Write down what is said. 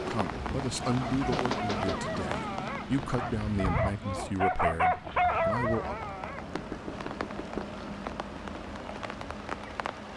Come, let us undo the work we did today. You cut down the embankments you repaired, and I will